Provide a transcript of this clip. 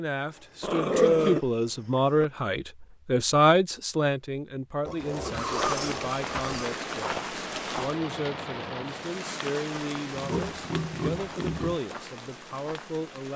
Aft stood 2 cupolas of moderate height, their sides slanting and partly inset with heavy biconvex guns, one reserved for the helmsman steering the Nautilus, the other for the brilliance of the powerful